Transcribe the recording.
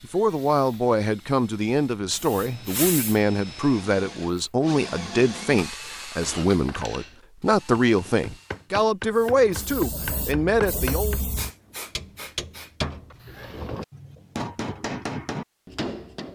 Before the wild boy had come to the end of his story, the wounded man had proved that it was only a dead faint, as the women call it, not the real thing. Galloped different ways, too, and met at the old...